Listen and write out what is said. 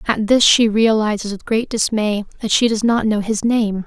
At this she realizes with great dismay that she does not know his name.